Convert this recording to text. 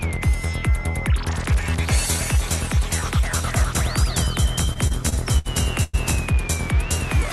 (no speech)